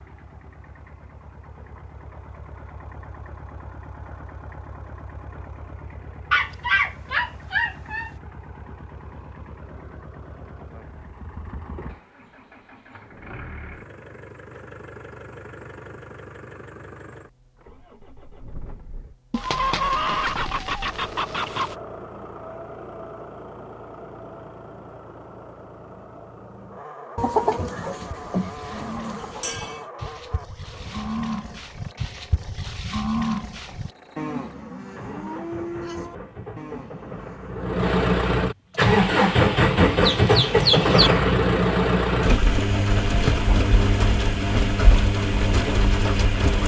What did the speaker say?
(no speech)